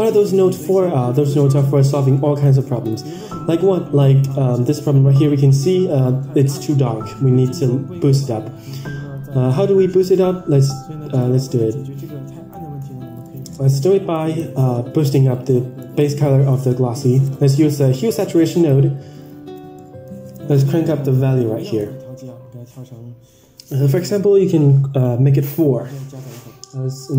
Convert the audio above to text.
What are those notes for? Those notes are for solving all kinds of problems. Like what? Like this problem right here, we can see it's too dark. We need to boost it up. How do we boost it up? Let's do it. Let's do it by boosting up the base color of the glossy. Let's use the hue saturation node. Let's crank up the value right here. For example, you can make it 4.